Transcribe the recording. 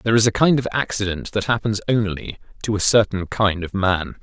There is a kind of accident that happens only to a certain kind of man.